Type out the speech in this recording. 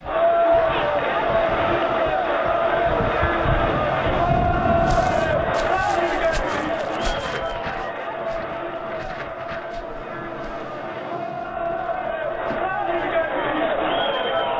(no speech)